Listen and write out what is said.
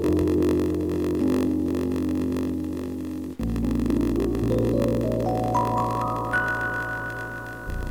(no speech)